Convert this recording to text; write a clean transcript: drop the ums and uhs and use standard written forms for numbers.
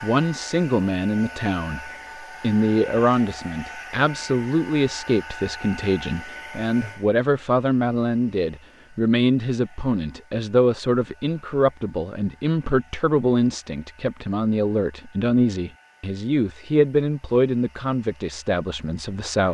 One single man in the town, in the arrondissement, absolutely escaped this contagion, and, whatever Father Madeleine did, remained his opponent, as though a sort of incorruptible and imperturbable instinct kept him on the alert and uneasy. In his youth he had been employed in the convict establishments of the South.